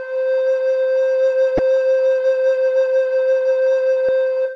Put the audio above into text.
(no speech)